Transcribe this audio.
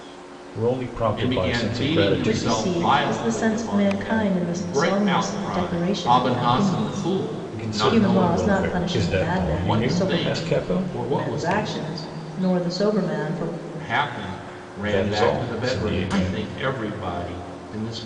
We're only prompted by a sense of gratitude. This seed is the sense of mankind in the solemnness of declaration of human law is not punishing the bad man, the sober man, for man's actions, nor the sober man for happened ran back to the bedroom. I think everybody in this